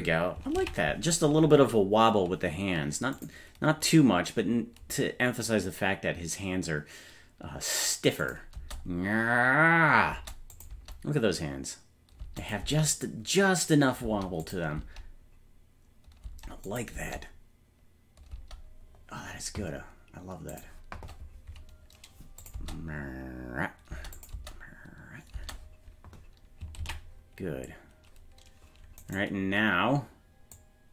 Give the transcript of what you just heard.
out. I like that. Just a little bit of a wobble with the hands. Not too much, but to emphasize the fact that his hands are stiffer. Look at those hands. They have just enough wobble to them. I like that. Oh, that is good. I love that. Good. All right, now